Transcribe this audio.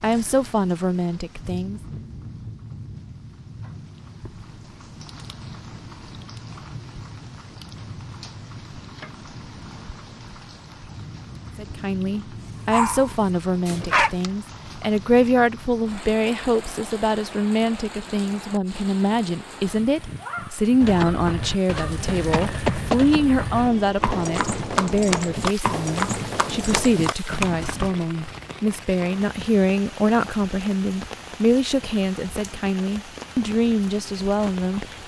I am so fond of romantic things. Said kindly, I am so fond of romantic things, and a graveyard full of buried hopes is about as romantic a thing as one can imagine, isn't it? Sitting down on a chair by the table, flinging her arms out upon it, and burying her face in them, she proceeded to cry stormily. Miss Barry, not hearing or not comprehending, merely shook hands and said kindly, "Dream just as well in them